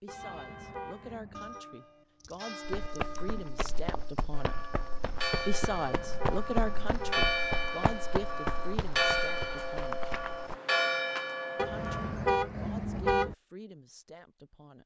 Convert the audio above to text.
Besides, look at our country. God's gift of freedom is stamped upon it. Besides, look at our country. God's gift of freedom is stamped upon it. God's gift of freedom is stamped upon it.